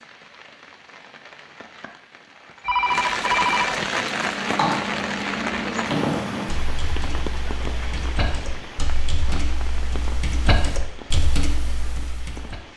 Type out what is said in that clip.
(no speech)